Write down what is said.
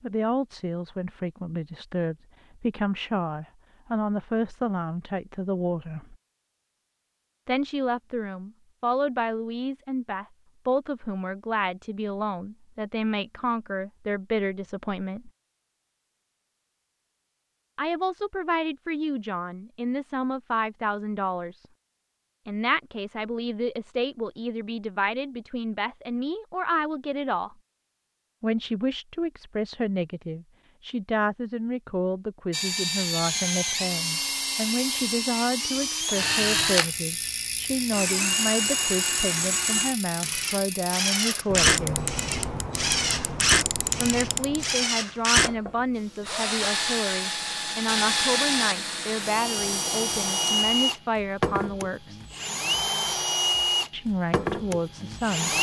But the old seals, when frequently disturbed, become shy, and on the first alarm take to the water. Then she left the room, followed by Louise and Beth, both of whom were glad to be alone, that they might conquer their bitter disappointment. I have also provided for you, John, in the sum of $5,000. In that case, I believe the estate will either be divided between Beth and me, or I will get it all. When she wished to express her negative, she darted and recoiled the quizzes in her right and left hand, and when she desired to express her affirmative, she, nodding, made the quiz pendant from her mouth slow down and recoil again. From their fleet they had drawn an abundance of heavy artillery, and on October 9th their batteries opened tremendous fire upon the works. Rank towards the sun,